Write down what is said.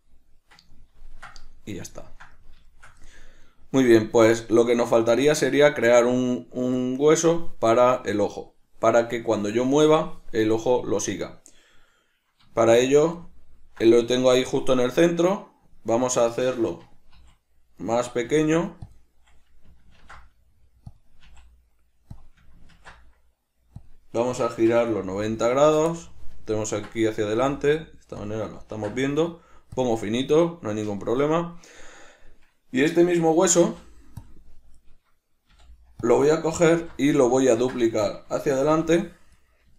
Y ya está. Muy bien, pues lo que nos faltaría sería crear un hueso para el ojo, para que cuando yo mueva el ojo lo siga. Para ello, lo tengo ahí justo en el centro, vamos a hacerlo más pequeño. Vamos a girarlo 90 grados, tenemos aquí hacia adelante, de esta manera lo estamos viendo, pongo finito, no hay ningún problema. Y este mismo hueso lo voy a coger y lo voy a duplicar hacia adelante